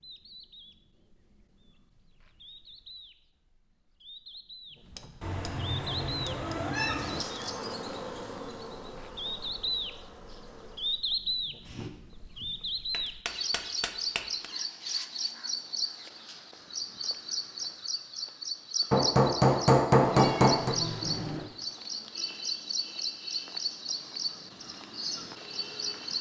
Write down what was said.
(no speech)